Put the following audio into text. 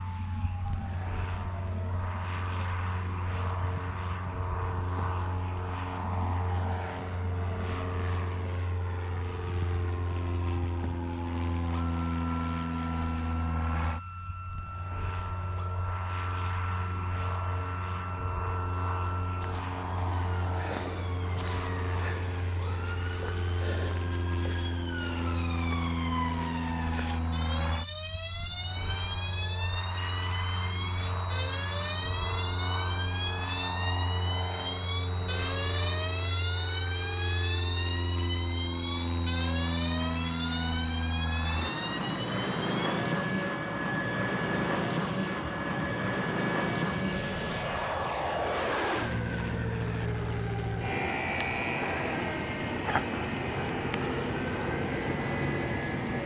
(no speech)